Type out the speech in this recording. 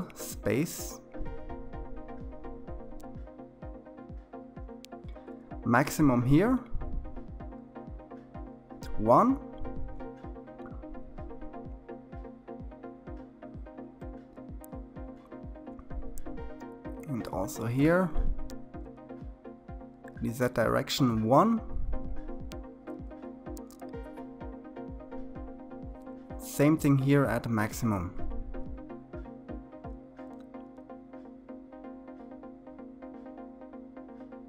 space maximum here 1, and also here in Z direction 1, same thing here at maximum.